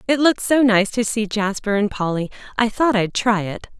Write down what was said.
It looked so nice to see Jasper and Polly, I thought I'd try it.